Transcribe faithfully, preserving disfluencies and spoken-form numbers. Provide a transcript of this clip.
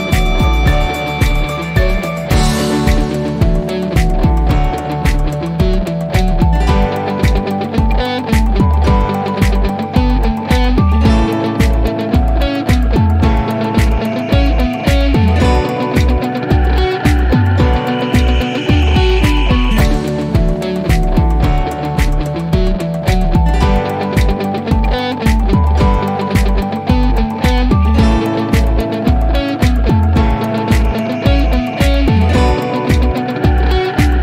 (no speech)